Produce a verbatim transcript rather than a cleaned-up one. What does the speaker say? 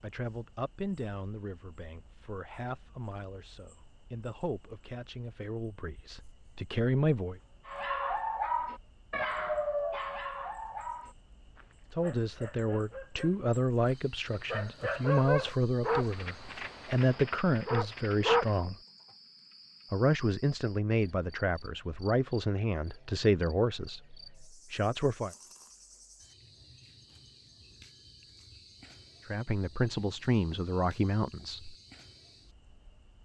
I traveled up and down the riverbank for half a mile or so, in the hope of catching a favorable breeze to carry my voice. Told us that there were two other like obstructions a few miles further up the river, and that the current was very strong. A rush was instantly made by the trappers, with rifles in hand, to save their horses. Shots were fired. Trapping the principal streams of the Rocky Mountains.